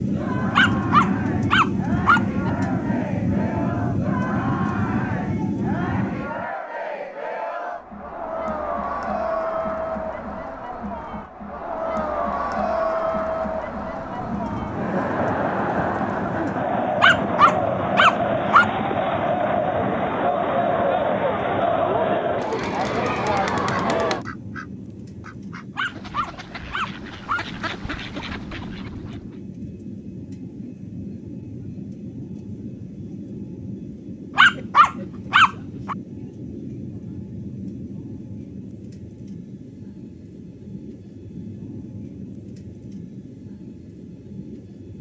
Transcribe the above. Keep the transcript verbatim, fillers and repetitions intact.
(no speech)